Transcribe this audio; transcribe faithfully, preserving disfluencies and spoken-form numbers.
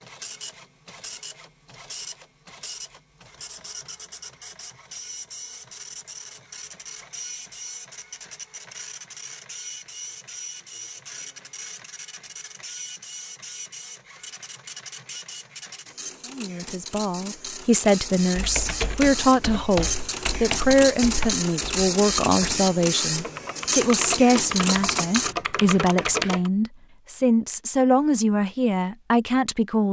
Near his ball, he said to the nurse, "We are taught to hope that prayer and penitence will work our salvation." "It will scarcely matter," Isabel explained, "since so long as you are here, I can't be called